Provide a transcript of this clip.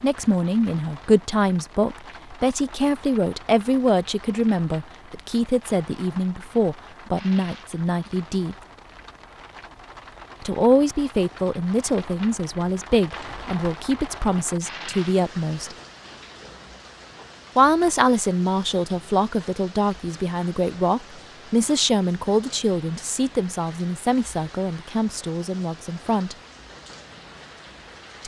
Next morning, in her Good Times book, Betty carefully wrote every word she could remember that Keith had said the evening before about knights and knightly deeds. "To always be faithful in little things as well as big, and will keep its promises to the utmost." While Miss Allison marshalled her flock of little darkies behind the great rock, Mrs. Sherman called the children to seat themselves in a semicircle on the camp stools and rugs in front.